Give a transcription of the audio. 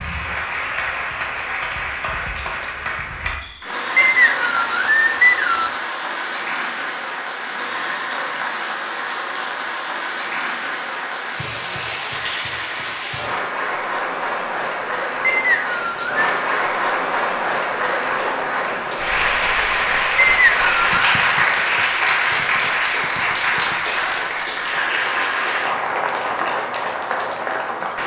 (no speech)